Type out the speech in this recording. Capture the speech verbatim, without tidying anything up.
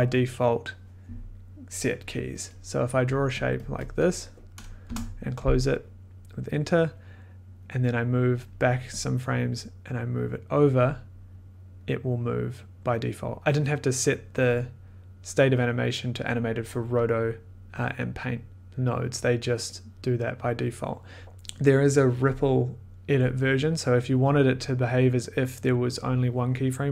my default set keys. So if I draw a shape like this and close it with enter, and then I move back some frames and I move it over, it will move by default. I didn't have to set the state of animation to animated for Roto uh, and Paint nodes. They just do that by default. There is a ripple edit version, so if you wanted it to behave as if there was only one keyframe